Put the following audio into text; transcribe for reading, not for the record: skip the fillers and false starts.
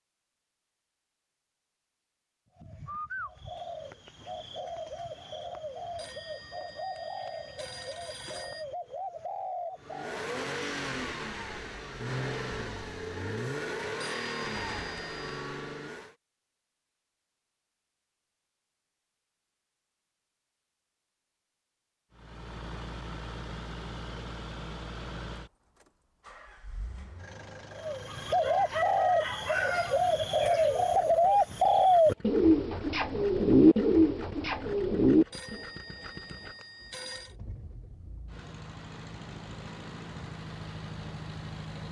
(no speech)